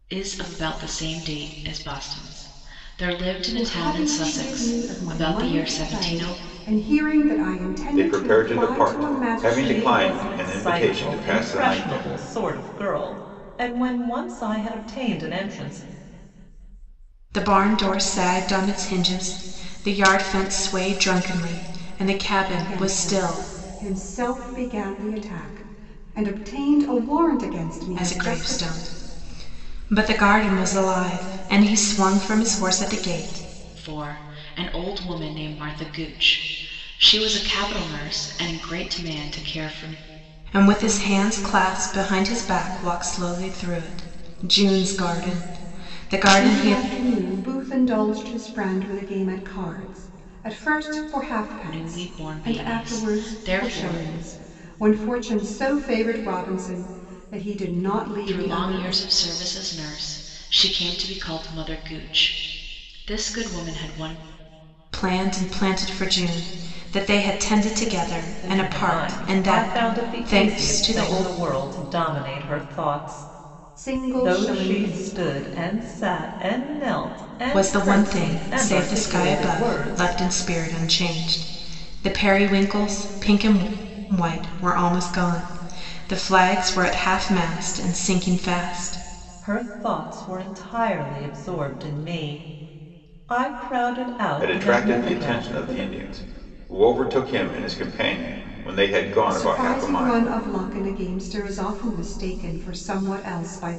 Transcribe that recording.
is of about the same date as Boston's. There lived in a town in Sussex about the year 1700. And hearing that I intended they prepared to depart, having declined an invitation to pass the night there. Sort of girl, and when once I had obtained an entrance, the barn door sagged on its hinges, the yard fence swayed drunkenly, and the cabin was still. Himself began the attack, and obtained a warrant against me as a gravestone. But the garden was alive, and he swung from his horse at the gate. For an old woman named Martha Gooch. She was a capital nurse and in great demand to care for me. And with his hands clasped behind his back, walked slowly through it. June's garden. The garden he had... In the afternoon, Booth indulged his friend with a game at cards. At first for halfpence, newly born babies, and afterwards for shillings, when fortune so favored Robinson that he did not leave. Through long years of service as nurse, she came to be called Mother Gooch. This good woman had one planned and planted for June, that they had tended together and apart, and that, thanks to the old world to dominate her thoughts, though she stood and sat and knelt and was the one thing, save the sky above, left in spirit unchanged. The periwinkles, pink and white, were almost gone. The flags were at half-mast and sinking fast. Her thoughts were entirely absorbed in me. I crowded out. It attracted the attention of the Indians, who overtook him and his companion when they had gone about half a mile. The surprising run of luck in a gamester is often mistaken for somewhat else by